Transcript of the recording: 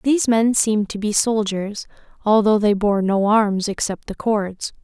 These men seemed to be soldiers, although they bore no arms except the cords.